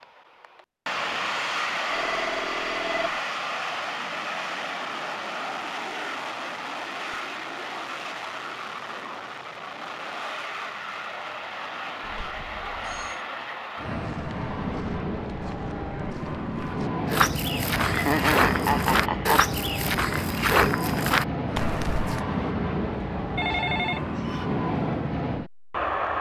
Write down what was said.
(no speech)